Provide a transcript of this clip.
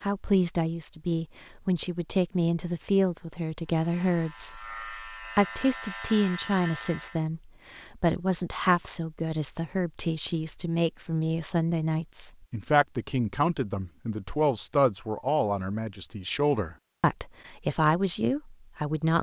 How pleased I used to be when she would take me into the fields with her to gather herbs. I've tasted tea in China since then, but it wasn't half so good as the herb tea she used to make for me Sunday nights. In fact, the king counted them, and the 12 studs were all on Her Majesty's shoulder. But if I was you, I would not